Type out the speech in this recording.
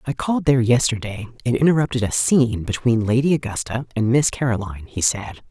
I called there yesterday and interrupted a scene between Lady Augusta and Miss Caroline, he said.